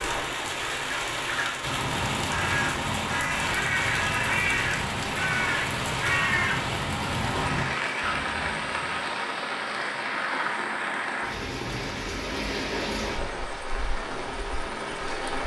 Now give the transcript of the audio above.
(no speech)